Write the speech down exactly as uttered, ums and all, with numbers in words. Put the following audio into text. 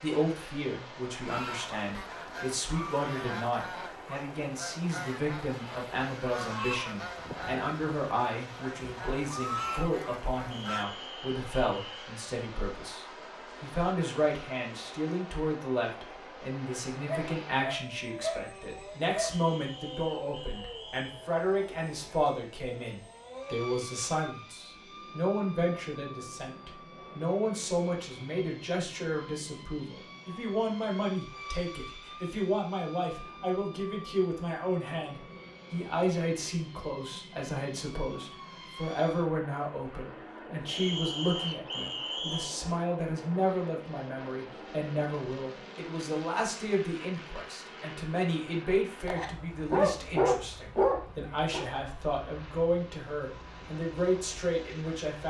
The old fear, which we understand, that Sweetwater did not, had again seized the victim of Annabelle's ambition, and under her eye, which was blazing full upon him now, with a fell and steady purpose, he found his right hand stealing toward the left in the significant action she expected. Next moment the door opened, and Frederick and his father came in. There was a silence. No one ventured a dissent. No one so much as made a gesture of disapproval. "If you want my money, take it. If you want my life, I will give it to you with my own hand." The eyes I had seen closed, as I had supposed, forever were now open, and she was looking at me with a smile that has never left my memory and never will. It was the last day of the inquest, and to many it bade fair to be the least interesting. Then I should have thought of going to her, and the great strait in which I found